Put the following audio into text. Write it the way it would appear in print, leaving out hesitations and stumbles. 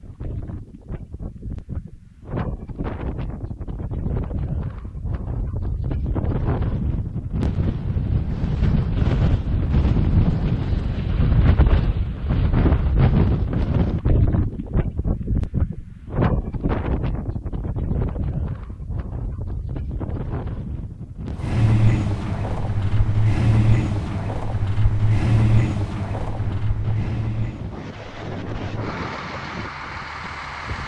(no speech)